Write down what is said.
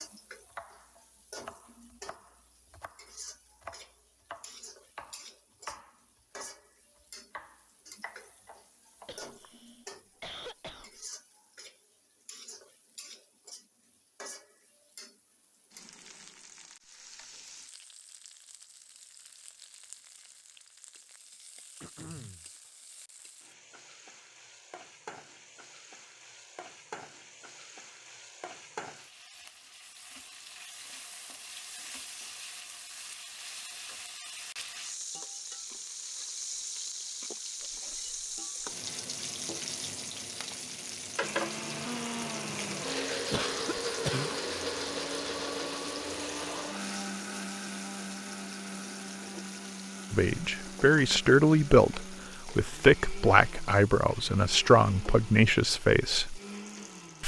Age, very sturdily built, with thick black eyebrows and a strong, pugnacious face.